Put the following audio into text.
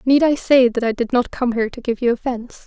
Need I say that I did not come here to give you offense?